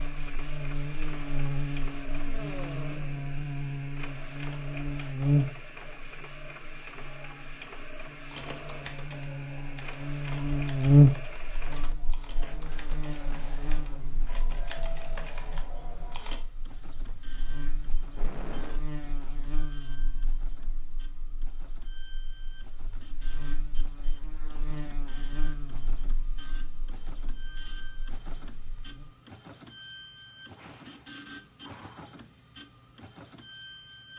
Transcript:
(no speech)